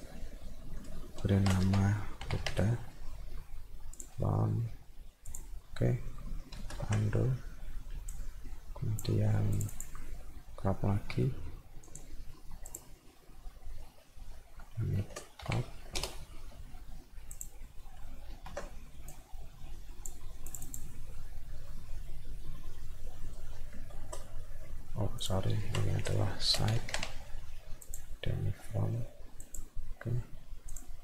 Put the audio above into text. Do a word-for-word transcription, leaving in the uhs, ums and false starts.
beri nama udah lawn. Oke, undo, kemudian crop lagi, limit crop, oh sorry, ini adalah side, dan front. Oke,